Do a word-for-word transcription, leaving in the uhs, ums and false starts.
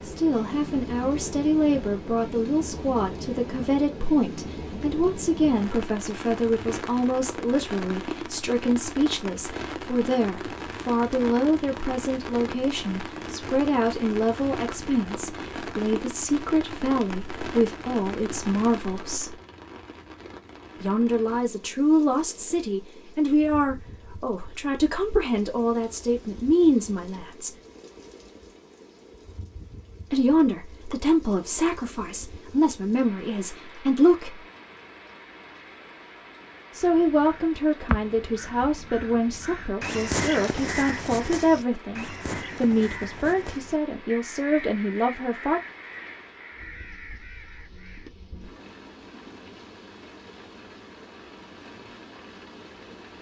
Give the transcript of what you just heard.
Still half an hour's steady labor brought the little squad to the coveted point, and once again Professor Featherwit was almost literally stricken speechless, for there, far below their present location, spread out in level expanse, lay the secret valley with all its marvels. "Yonder lies a true lost city, and we are... Oh, try to comprehend all that statement means, my lads. And yonder, the Temple of Sacrifice, unless my memory is, and look..." So he welcomed her kindly to his house, but when supper was served he found fault with everything. The meat was burnt, he said, and ill served, and he loved her far